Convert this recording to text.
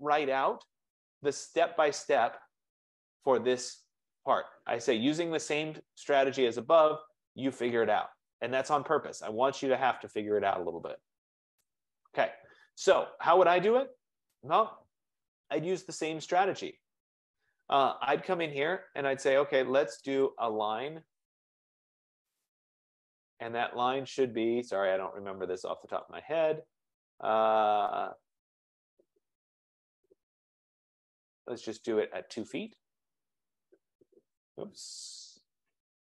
write out the step-by-step for this part. I say, using the same strategy as above, you figure it out. And that's on purpose. I want you to have to figure it out a little bit. Okay, so how would I do it? Well, I'd use the same strategy. I'd come in here and I'd say, okay, let's do a line. And that line should be, sorry, I don't remember this off the top of my head. Let's just do it at 2 feet. Oops.